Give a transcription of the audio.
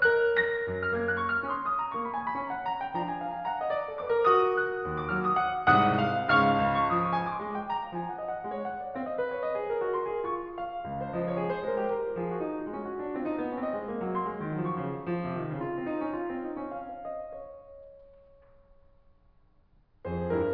(no speech)